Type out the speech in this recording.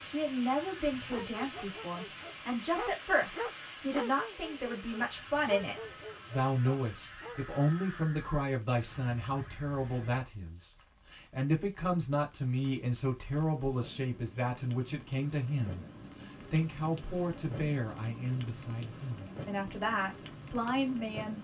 He had never been to a dance before, and just at first he did not think there would be much fun in it. Thou knowest, if only from the cry of thy Son, how terrible that is. And if it comes not to me in so terrible a shape as that in which it came to him, think how poor to bear I am beside him." And after that, Blind Man